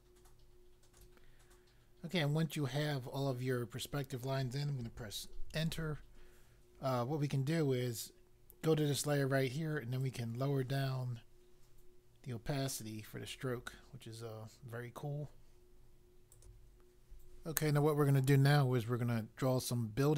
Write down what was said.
Okay, and once you have all of your perspective lines in, I'm going to press enter. What we can do is go to this layer right here, and then we can lower down the opacity for the stroke, which is very cool. Okay, now what we're going to do now is we're going to draw some building